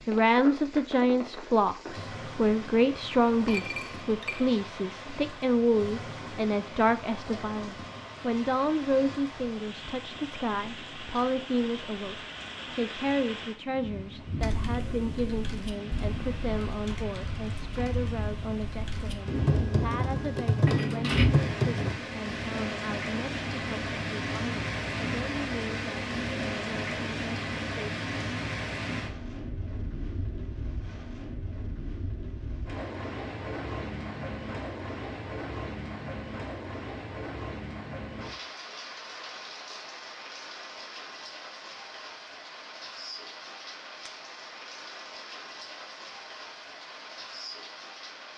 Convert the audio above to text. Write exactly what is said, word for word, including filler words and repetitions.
The rams of the giants' flocks were great strong beasts, with fleeces thick and woolly, and as dark as the violet. When Dawn's rosy fingers touched the sky, Polyphemus awoke. He carried the treasures that had been given to him and put them on board and spread a rug on the deck for him. Sad as a beggar, he went to the prison and found out much to help his honor, and then he knew that he was safe.